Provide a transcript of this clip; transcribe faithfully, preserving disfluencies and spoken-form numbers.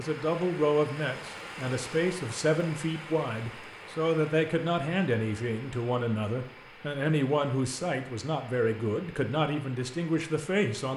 was a double row of nets and a space of seven feet wide, so that they could not hand anything to one another, and any one whose sight was not very good could not even distinguish the face on